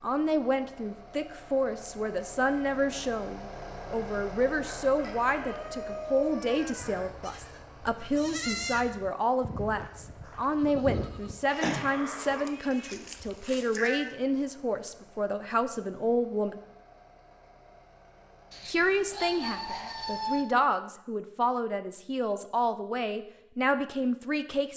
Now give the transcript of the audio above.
On they went through thick forests where the sun never shone, over a river so wide that it took a whole day to sail across, up hills whose sides were all of glass. On they went through 7 times 7 countries, till Peter reined in his horse before the house of an old woman. Curious thing happened. The 3 dogs, who had followed at his heels all the way, now became 3 cakes